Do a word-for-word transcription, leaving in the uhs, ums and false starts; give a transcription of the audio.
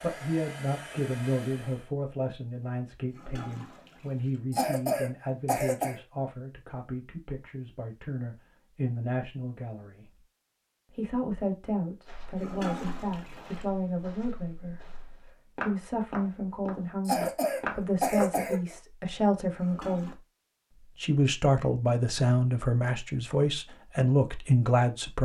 But he had not given Mildred her fourth lesson in landscape painting when he received an advantageous offer to copy two pictures by Turner in the National Gallery. He thought without doubt that it was, in fact, the dwelling of a road labourer. He was suffering from cold and hunger, but this was, at least, a shelter from the cold. She was startled by the sound of her master's voice and looked in glad surprise.